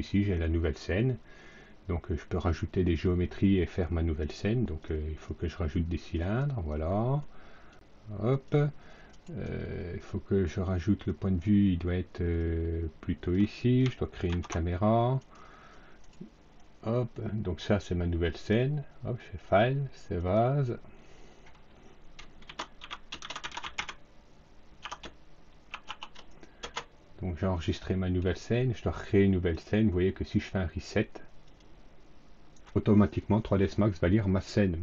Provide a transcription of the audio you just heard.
Ici j'ai la nouvelle scène, donc je peux rajouter des géométries et faire ma nouvelle scène. Donc il faut que je rajoute des cylindres, voilà. Hop, il faut que je rajoute le point de vue, il doit être plutôt ici. Je dois créer une caméra. Hop, donc ça c'est ma nouvelle scène. Hop, je fais File, Save As. Donc j'ai enregistré ma nouvelle scène, je dois créer une nouvelle scène. Vous voyez que si je fais un reset, automatiquement 3ds Max va lire ma scène.